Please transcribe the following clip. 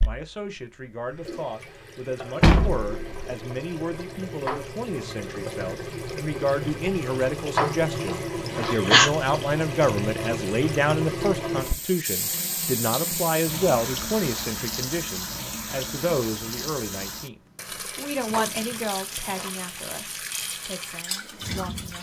My associates regard the thought with as much horror as many worthy people of the 20th century felt in regard to any heretical suggestion that the original outline of government as laid down in the first Constitution did not apply as well to 20th century conditions as to those of the early 19th. We don't want any girls tagging after us, Ted said, walking up.